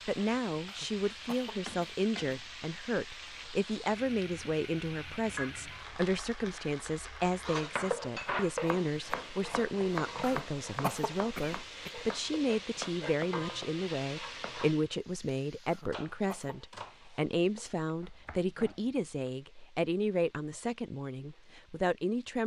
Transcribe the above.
But now she would feel herself injured and hurt if he ever made his way into her presence under circumstances as they existed. His manners were certainly not quite those of Mrs. Roper, but she made the tea very much in the way in which it was made at Burton Crescent, and Ames found that he could eat his egg, at any rate on the second morning, without any tremor